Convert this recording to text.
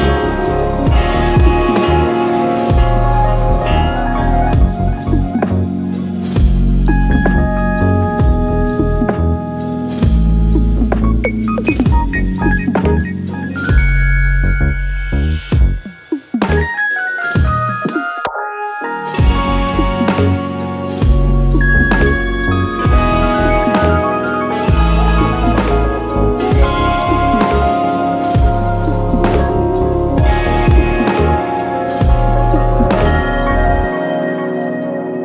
(no speech)